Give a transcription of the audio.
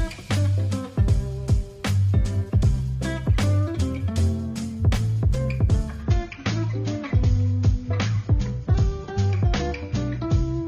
(no speech)